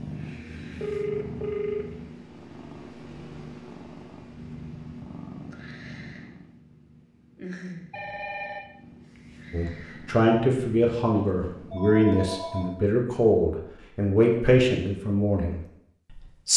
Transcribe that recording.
Trying to forget hunger, weariness, and the bitter cold, and wait patiently for morning.